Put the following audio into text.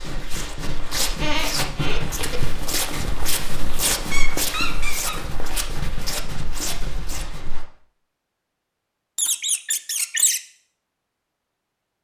(no speech)